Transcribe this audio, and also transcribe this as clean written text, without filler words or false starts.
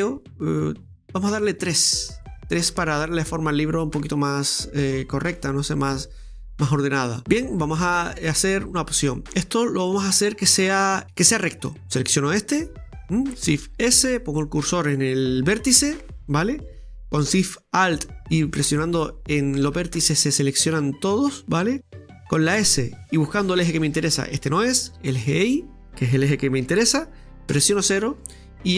vamos a darle 3 para darle forma al libro un poquito más correcta, no sé, más ordenada. Bien, vamos a hacer una opción. Esto lo vamos a hacer que sea recto. Selecciono este, Shift S, pongo el cursor en el vértice, ¿vale? Con Shift Alt y presionando en los vértices se seleccionan todos, ¿vale? Con la S y buscando el eje que me interesa, este no es, el eje Y, que es el eje que me interesa, presiono 0 y